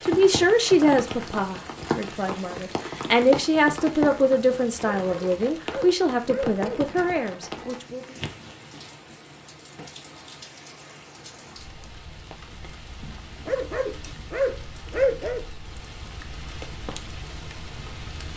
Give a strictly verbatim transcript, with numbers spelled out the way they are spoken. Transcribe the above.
"To be sure she does, papa," replied Margaret; "and if she has to put up with a different style of living, we shall have to put up with her airs, which will be